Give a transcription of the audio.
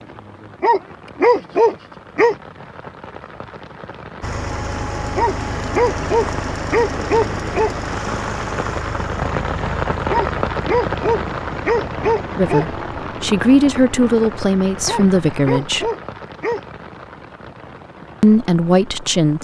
River. She greeted her two little playmates from the vicarage. And white chintz.